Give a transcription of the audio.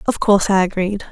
Of course I agreed.